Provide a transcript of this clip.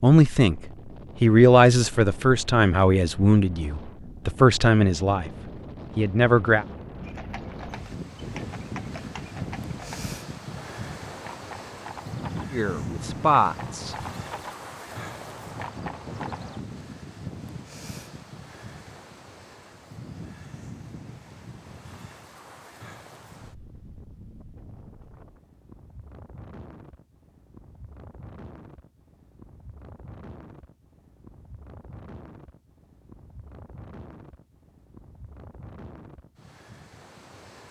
Only think, he realizes for the first time how he has wounded you, the first time in his life. He had never grabbed. Here with spots.